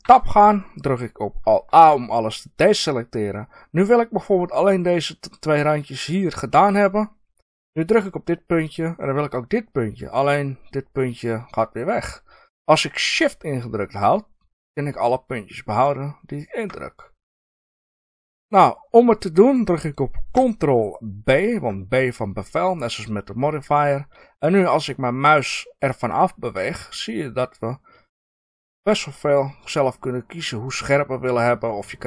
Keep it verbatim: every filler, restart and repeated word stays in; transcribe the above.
tab gaan, druk ik op Alt A om alles te deselecteren. Nu wil ik bijvoorbeeld alleen deze twee randjes hier gedaan hebben. Nu druk ik op dit puntje en dan wil ik ook dit puntje. Alleen dit puntje gaat weer weg. Als ik Shift ingedrukt houd, kan ik alle puntjes behouden die ik indruk. Nou, om het te doen druk ik op Ctrl B, want B van bevel, net zoals met de modifier. En nu als ik mijn muis ervan af beweeg, zie je dat we best wel veel zelf kunnen kiezen hoe scherp we willen hebben. Of je